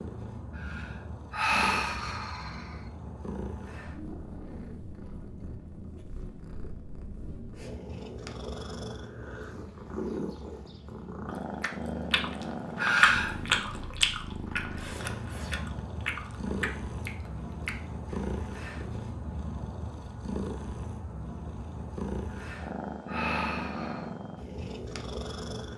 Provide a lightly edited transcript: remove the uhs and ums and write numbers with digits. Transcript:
(no speech)